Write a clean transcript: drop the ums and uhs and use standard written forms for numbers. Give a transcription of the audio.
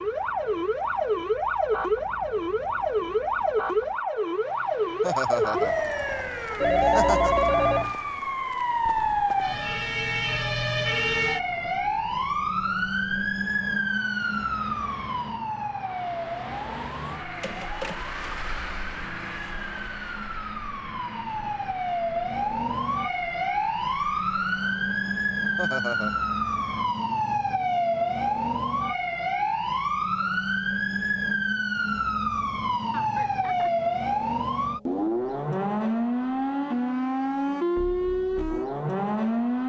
(no speech)